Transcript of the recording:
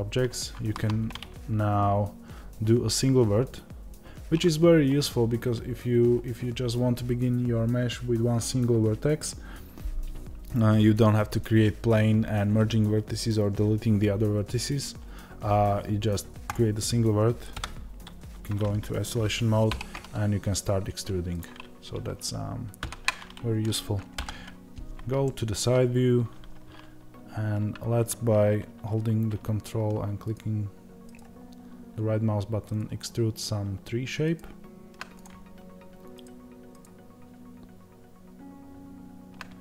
objects, you can now do a single word, which is very useful because if you just want to begin your mesh with one single vertex, you don't have to create plane and merging vertices or deleting the other vertices. You just create a single word, you can go into isolation mode and you can start extruding. So that's very useful. Go to the side view, and let's, by holding the control and clicking the right mouse button, extrude some tree shape.